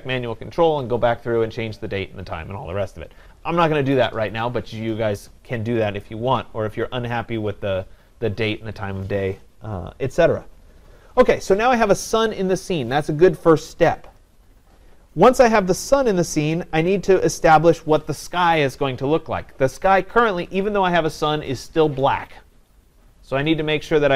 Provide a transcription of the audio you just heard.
manual control and go back through and change the date and the time and all the rest of it. I'm not going to do that right now, but you guys can do that if you want, or if you're unhappy with the date and the time of day, etc. Okay, so now I have a sun in the scene. That's a good first step. Once I have the sun in the scene, I need to establish what the sky is going to look like. The sky currently, even though I have a sun, is still black. So I need to make sure that